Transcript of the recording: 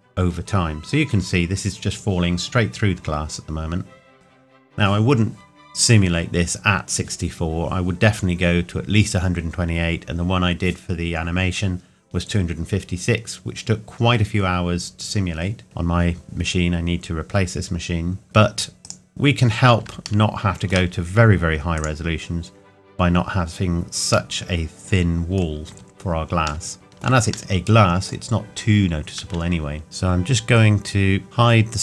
over time. So you can see this is just falling straight through the glass at the moment. Now I wouldn't simulate this at 64. I would definitely go to at least 128, and the one I did for the animation was 256, which took quite a few hours to simulate on my machine. I need to replace this machine, but we can help not have to go to very, very high resolutions by not having such a thin wall for our glass. And as it's a glass, it's not too noticeable anyway. So I'm just going to hide the